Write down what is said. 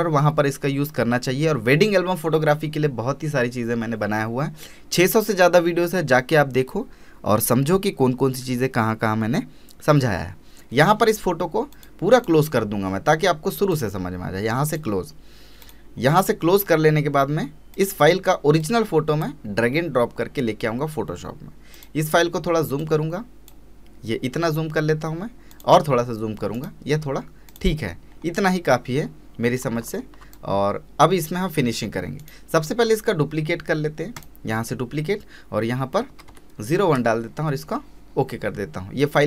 वहाँ पर इसका यूज़ करना चाहिए। और वेडिंग एल्बम फोटोग्राफी के लिए बहुत ही सारी चीज़ें मैंने बनाया हुआ है, 600 से ज़्यादा वीडियोस है, जाके आप देखो और समझो कि कौन कौन सी चीज़ें कहाँ कहाँ मैंने समझाया है। यहाँ पर इस फोटो को पूरा क्लोज कर दूंगा मैं, ताकि आपको शुरू से समझ में आ जाए। यहाँ से क्लोज कर लेने के बाद में इस फाइल का ओरिजिनल फ़ोटो में ड्रैग एंड ड्रॉप करके लेके आऊँगा फोटोशॉप में। इस फाइल को थोड़ा जूम करूँगा, ये इतना जूम कर लेता हूँ मैं, और थोड़ा सा जूम करूँगा, यह थोड़ा ठीक है, इतना ही काफ़ी है मेरी समझ से। और अब इसमें हम फिनिशिंग करेंगे। सबसे पहले इसका डुप्लीकेट कर लेते हैं, यहाँ से डुप्लीकेट और यहाँ पर 01 डाल देता हूँ और इसका ओके कर देता हूँ। ये फाइल